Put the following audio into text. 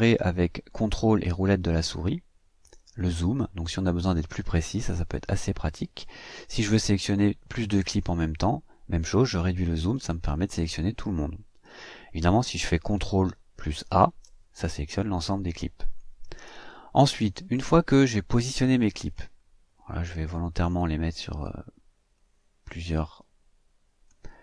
avec contrôle et roulette de la souris, le zoom, donc si on a besoin d'être plus précis, ça peut être assez pratique. Si je veux sélectionner plus de clips en même temps, même chose, je réduis le zoom, ça me permet de sélectionner tout le monde. Évidemment, si je fais CTRL plus A, ça sélectionne l'ensemble des clips. Ensuite, une fois que j'ai positionné mes clips, voilà, je vais volontairement les mettre sur plusieurs